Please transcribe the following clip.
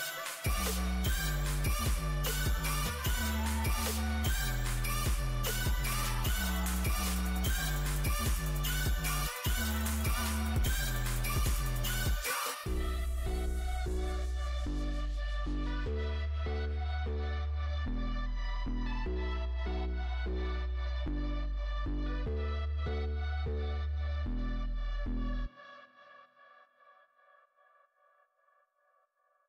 (no speech)